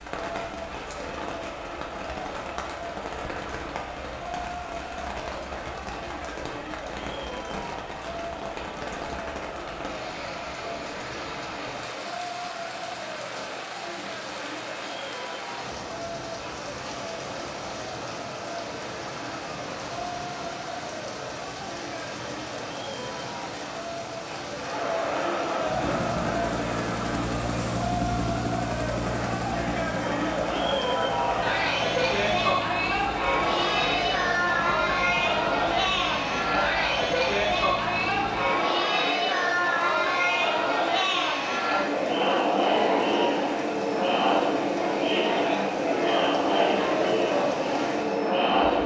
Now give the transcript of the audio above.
(no speech)